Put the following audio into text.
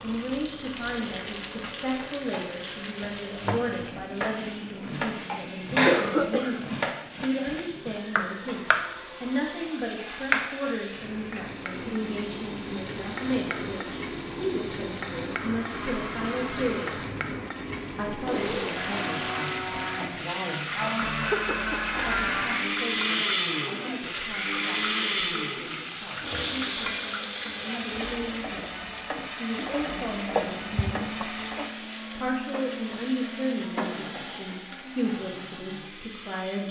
In ways to find them is successful labor should be rendered abortive by the levities and institutions of individuals who understand what it is, and nothing but express orders from the master to engage in this affirmation which, needless must put a final period. I saw it in his hand. Partial and undiscerning actions, hugely to prior